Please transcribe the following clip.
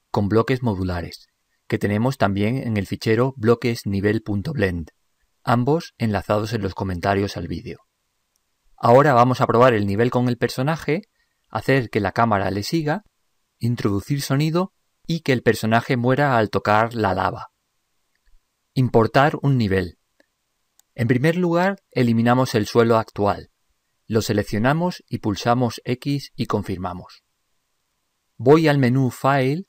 con bloques modulares, que tenemos también en el fichero bloquesnivel.blend, ambos enlazados en los comentarios al vídeo. Ahora vamos a probar el nivel con el personaje, hacer que la cámara le siga, introducir sonido y que el personaje muera al tocar la lava. Importar un nivel. En primer lugar, eliminamos el suelo actual. Lo seleccionamos y pulsamos X y confirmamos. Voy al menú File